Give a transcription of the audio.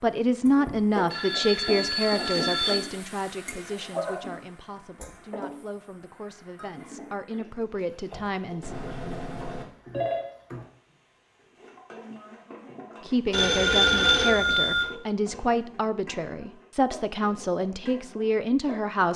But it is not enough that Shakespeare's characters are placed in tragic positions which are impossible, do not flow from the course of events, are inappropriate to time and keeping with their definite character, and is quite arbitrary. Accepts the counsel and takes Lear into her house